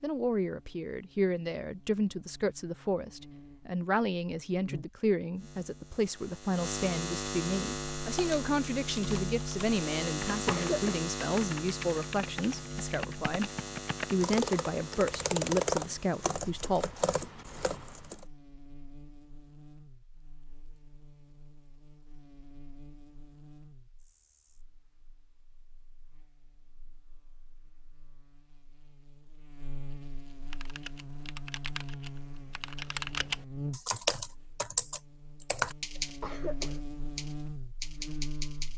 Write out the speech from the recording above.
Then a warrior appeared, here and there, driven to the skirts of the forest, and rallying as he entered the clearing, as at the place where the final stand was to be made. I see no contradiction to the gifts of any man in passing his breathing spells and useful reflections, the scout replied. He was answered by a burst from the lips of the scout, whose tall...